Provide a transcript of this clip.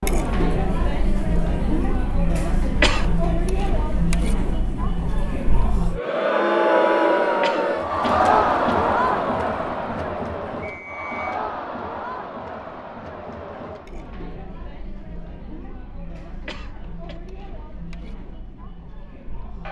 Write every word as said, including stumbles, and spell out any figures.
(no speech)